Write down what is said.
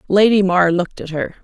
Lady Mar looked at her.